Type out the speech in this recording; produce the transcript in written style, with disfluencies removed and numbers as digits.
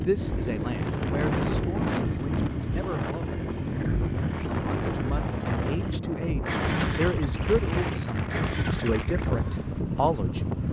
This is a land where the storms of winter never blow. From month to month and age to age, there is good old summertime to a different ology.